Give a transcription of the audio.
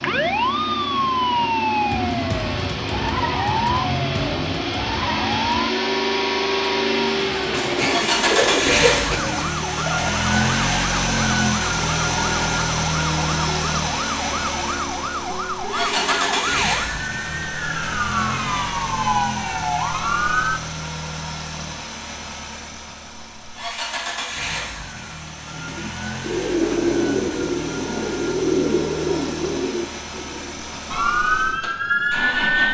(no speech)